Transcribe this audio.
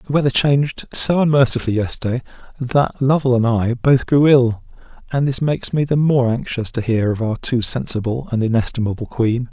The weather changed so unmercifully yesterday that Lovell and I both grew ill, and this makes me the more anxious to hear of our too sensible and inestimable Queen.